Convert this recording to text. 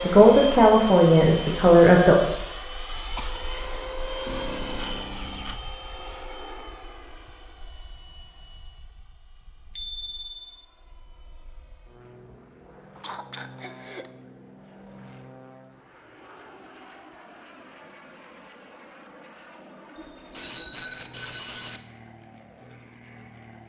The gold of California is the color of the